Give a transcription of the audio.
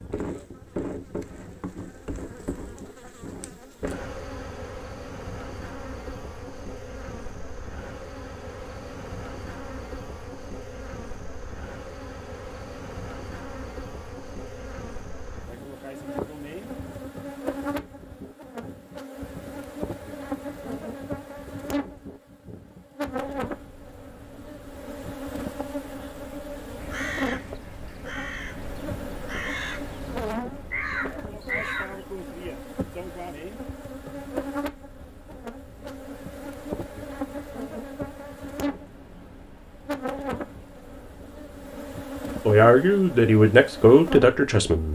We argued that he would next go to Dr. Chessman.